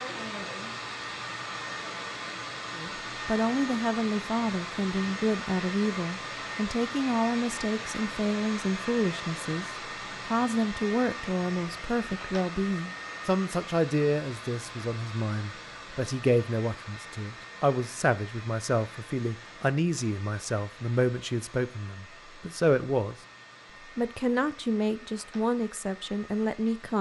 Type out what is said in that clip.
But only the Heavenly Father can bring good out of evil, and taking all our mistakes and failings and foolishnesses, cause them to work to our most perfect well-being. Some such idea as this was on his mind, but he gave no utterance to it. I was savage with myself for feeling uneasy in myself the moment she had spoken them, but so it was. But cannot you make just one exception and let me come?